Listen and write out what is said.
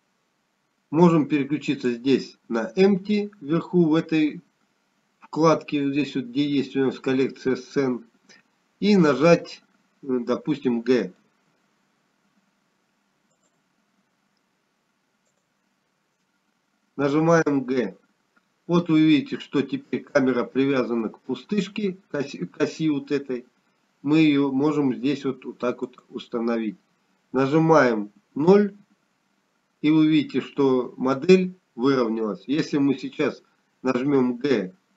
Можем переключиться здесь на Empty, вверху в этой вкладке, здесь вот, где есть у нас коллекция сцен, и нажать, допустим, G. Нажимаем G. Вот вы видите, что теперь камера привязана к пустышке, к оси вот этой. Мы ее можем здесь вот так вот установить. Нажимаем 0. И вы видите, что модель выровнялась. Если мы сейчас нажмем G